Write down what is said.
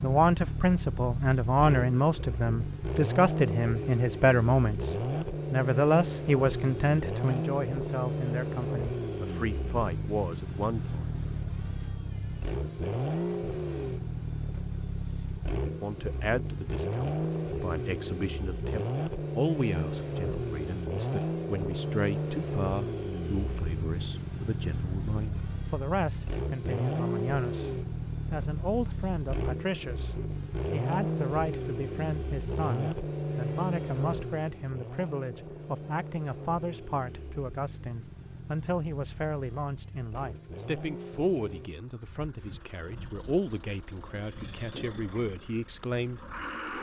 The want of principle and of honor in most of them disgusted him in his better moments. Nevertheless, he was content to enjoy himself in their company. A free fight was at one time. Want to add to the discomfort by an exhibition of temper. All we ask, gentle reader, is that when we stray too far, you will favour us with a gentle reminder. For the rest, continued Romanianus, as an old friend of Patricius, he had the right to befriend his son, and Monica must grant him the privilege of acting a father's part to Augustine until he was fairly launched in life. Stepping forward again to the front of his carriage, where all the gaping crowd could catch every word, he exclaimed,